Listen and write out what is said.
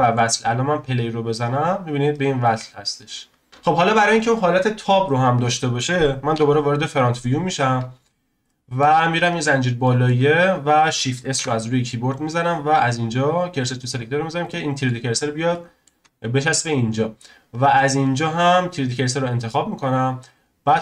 و وصل. الان من پلی رو بزنم میبینید به این وصل هستش. خب حالا برای اینکه اون حالت تاب رو هم داشته باشه من دوباره وارد فرانت ویو میشم و میرم این زنجیر بالاییه و شیفت اس رو از روی کیبورد میزنم و از اینجا کرسر تو سلکتور رو میزنم که این 3D کرسر بیاد بچسبه اینجا و از اینجا هم 3D کرسر رو انتخاب میکنم.